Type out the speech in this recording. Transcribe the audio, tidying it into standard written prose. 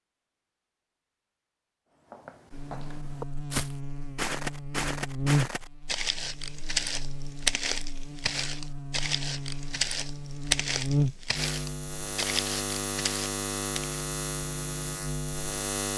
(no speech)